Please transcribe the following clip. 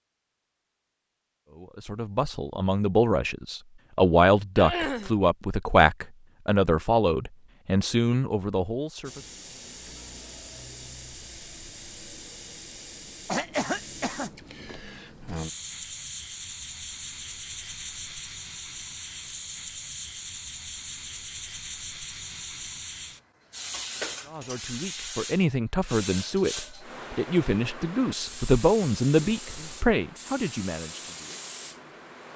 A sort of bustle among the bulrushes. A wild duck flew up with a quack, another followed, and soon over the whole surface... jaws are too weak for anything tougher than suet. Yet you finished the goose with the bones and the beak. Pray, how did you manage to do it?